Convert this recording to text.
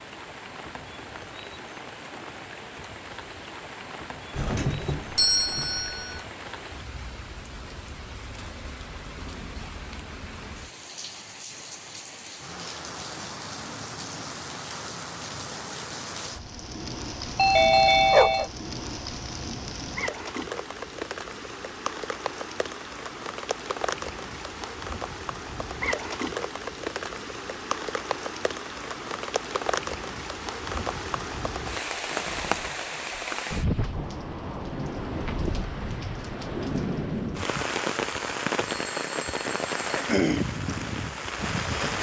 (no speech)